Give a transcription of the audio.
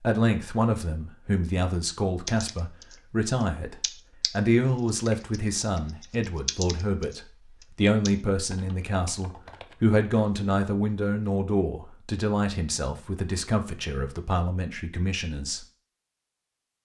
At length one of them, whom the others called Caspar, retired, and the Earl was left with his son, Edward Lord Herbert, the only person in the castle who had gone to neither window nor door to delight himself with the discomfiture of the parliamentary commissioners.